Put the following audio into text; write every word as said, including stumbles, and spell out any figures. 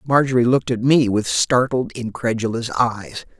Marjorie looked at me with startled, incredulous eyes.